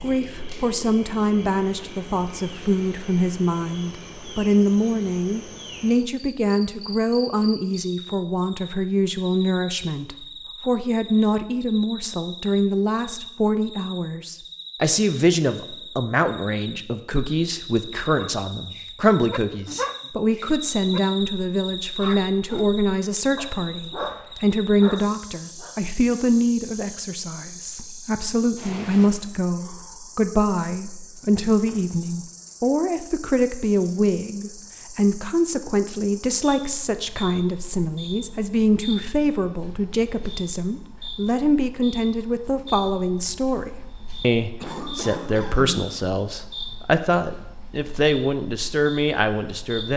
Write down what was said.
Grief for some time banished the thoughts of food from his mind, but in the morning Nature began to grow uneasy for want of her usual nourishment, for he had not eaten a morsel during the last 40 hours. I see a vision of a mountain range of cookies with currants on them. Crumbly cookies. But we could send down to the village for men to organize a search party and to bring the doctor. I feel the need of exercise. Absolutely, I must go. Goodbye until the evening. Or if the critic be a Whig, and consequently dislikes such kind of similes as being too favourable to Jacobitism, let him be contented with the following story. Except their personal selves. I thought if they wouldn't disturb me, I wouldn't disturb them.